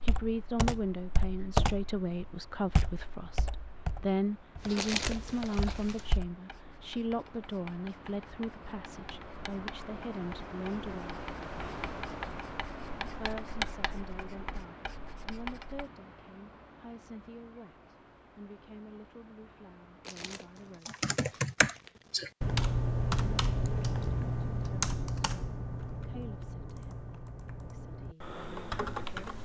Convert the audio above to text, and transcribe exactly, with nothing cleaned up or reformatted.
He breathed on the window pane, and straightway it was covered with frost. Then, leaving Prince Milan from the chamber, she locked the door, and they fled through the passage by which they had entered the underworld. The first and second day went by, and when the third day came, Hyacinthia wept, and became a little blue flower growing by the roadside. Caleb said to him,